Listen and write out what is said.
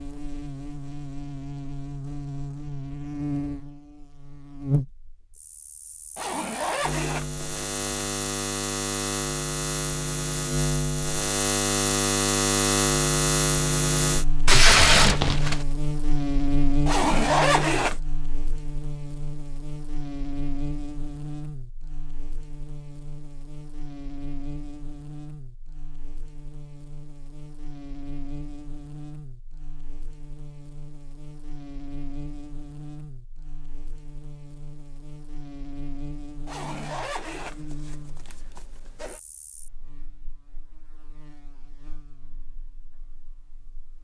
(no speech)